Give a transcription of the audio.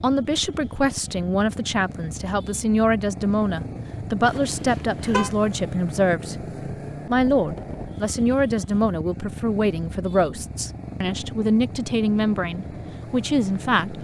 On the bishop requesting one of the chaplains to help the Signora Desdemona, the butler stepped up to his lordship and observed, "My lord, La Signora Desdemona will prefer waiting for the roasts," furnished with a nictitating membrane, which is, in fact,